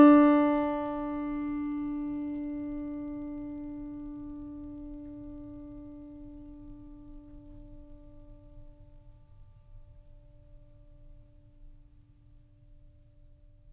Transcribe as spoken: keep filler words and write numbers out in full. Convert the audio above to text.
(no speech)